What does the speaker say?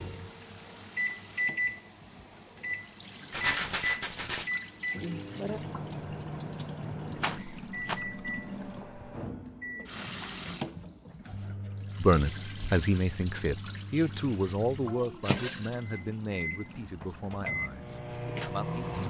Burn it, as he may think fit. Here too was all the work by which man had been made repeated before my eyes. About 18